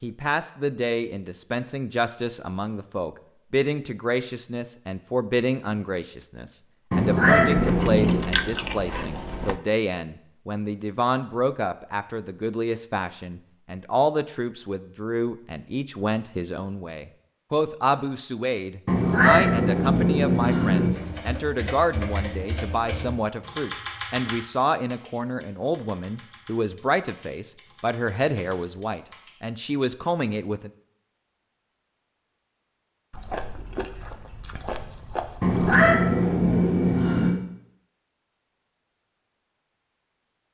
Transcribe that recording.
He passed the day in dispensing justice among the folk, bidding to graciousness and forbidding ungraciousness, and appointing to place and displacing, till day end, when the divan broke up after the goodliest fashion, and all the troops withdrew, and each went his own way. Quoth Abu Suwaid, I and a company of my friends entered a garden one day to buy somewhat of fruit, and we saw in a corner an old woman, who was bright of face, but her head hair was white, and she was combing it with a